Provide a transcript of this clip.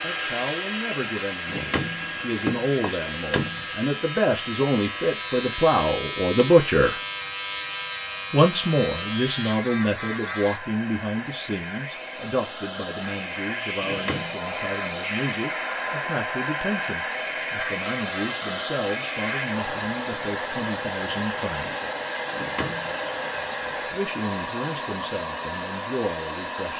That cow will never get any milk. She is an old animal, and at the best is only fit for the plow or the butcher. Once more, this novel method of walking behind the scenes, adopted by the managers of our National Academy of Music, attracted attention, as the managers themselves thought of nothing but their 20,000 francs. Wishing to rest himself and enjoy refreshing